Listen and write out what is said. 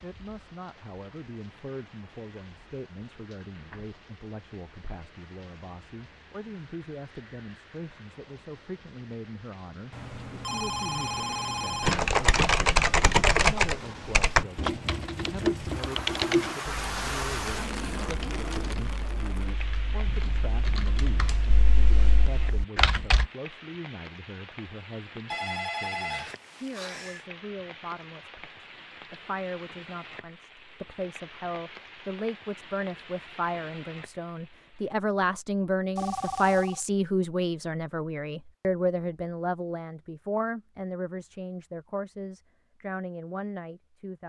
It must not, however, be inferred from the foregoing statements regarding the great intellectual capacity of Laura Bassi, or the enthusiastic demonstrations that were so frequently made in her honor, that she was unique in this event. A mother of 12 children, never permitted to speak to the or to detract from the least singular affection which so closely united her to her husband and children. Here was the real bottomless pit, the fire which is not quenched, the place of hell, the lake which burneth with fire and brimstone, the everlasting burnings, the fiery sea whose waves are never weary. Where there had been level land before, and the rivers changed their courses, drowning in one night 2,000